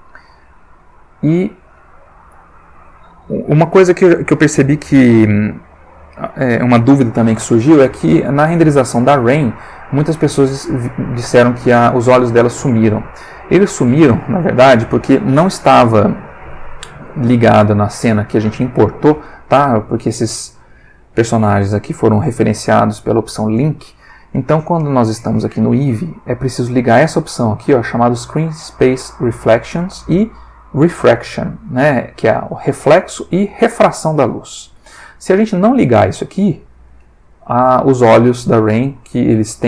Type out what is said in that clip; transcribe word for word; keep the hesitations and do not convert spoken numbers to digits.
E uma coisa que eu, que eu percebi que, é, uma dúvida também que surgiu, é que na renderização da Rain, muitas pessoas disseram que a, os olhos dela sumiram. Eles sumiram, na verdade, porque não estava ligado na cena que a gente importou, tá? Porque esses personagens aqui foram referenciados pela opção Link. Então, quando nós estamos aqui no Eevee, é preciso ligar essa opção aqui, ó, chamada Screen Space Reflections e Refraction, né? Que é o reflexo e refração da luz. Se a gente não ligar isso aqui, ah, os olhos da Rain, que eles têm